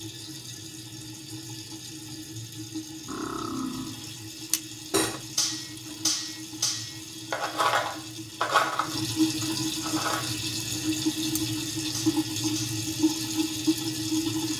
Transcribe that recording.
(no speech)